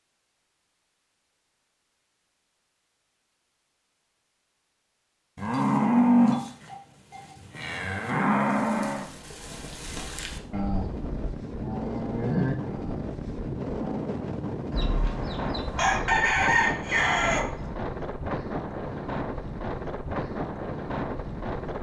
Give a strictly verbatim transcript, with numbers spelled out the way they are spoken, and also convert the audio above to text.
(no speech)